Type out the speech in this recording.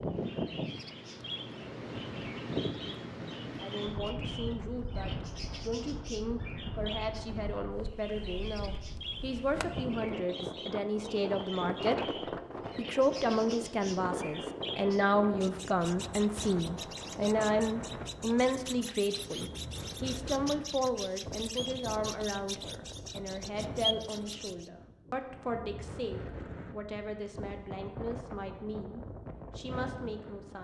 I don't want to seem rude, but don't you think perhaps you had almost better go now? He's worth a few hundreds at any state of the market. He groped among his canvases, and now you've come and seen, and I'm immensely grateful. He stumbled forward and put his arm around her, and her head fell on his shoulder. But for Dick's sake, whatever this mad blankness might mean, she must make no sign.